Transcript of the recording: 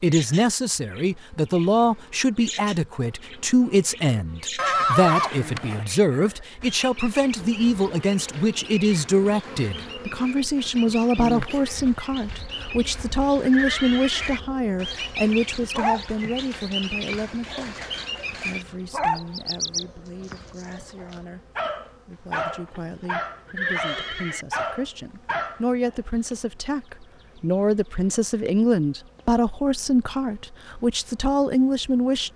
It is necessary that the law should be adequate to its end, that, if it be observed, it shall prevent the evil against which it is directed. The conversation was all about a horse and cart, which the tall Englishman wished to hire, and which was to have been ready for him by 11 o'clock. Every stone, every blade of grass, Your Honor, replied the Jew quietly. But it isn't the Princess of Christian, nor yet the Princess of Teck, nor the Princess of England, but a horse and cart, which the tall Englishman wished